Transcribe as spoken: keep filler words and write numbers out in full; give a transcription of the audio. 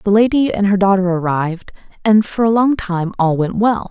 The lady and her daughter arrived, and for a long time all went well.